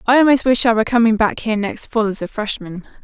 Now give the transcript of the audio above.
I almost wish I were coming back here next fall as a freshman.